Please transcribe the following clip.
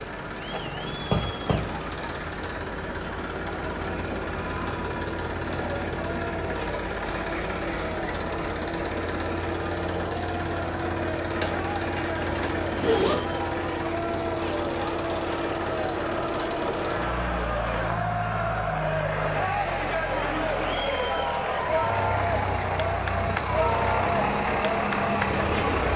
(no speech)